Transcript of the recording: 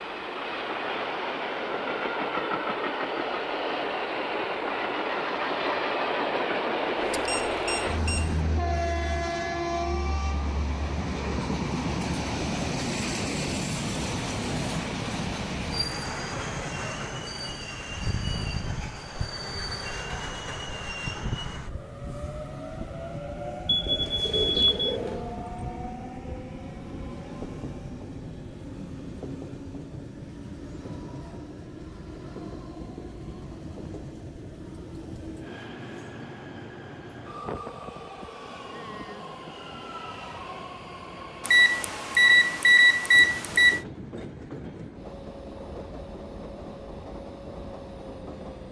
(no speech)